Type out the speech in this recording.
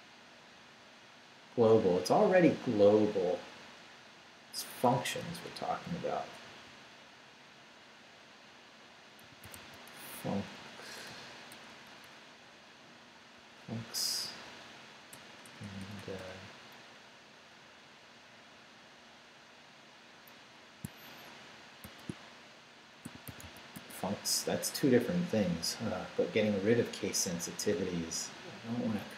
Global. It's already global. It's functions we're talking about. Funcs. And funcs, that's two different things, but getting rid of case sensitivity is, I don't want to